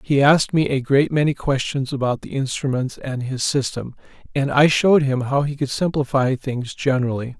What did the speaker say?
He asked me a great many questions about the instruments and his system, and I showed him how he could simplify things generally.